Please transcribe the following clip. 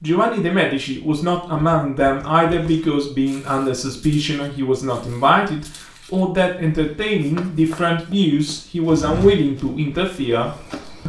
Giovanni de' Medici was not among them either because, being under suspicion, he was not invited, or that entertaining different views he was unwilling to interfere